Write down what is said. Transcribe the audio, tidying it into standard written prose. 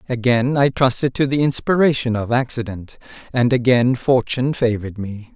Again I trusted to the inspiration of accident, and again fortune favored me.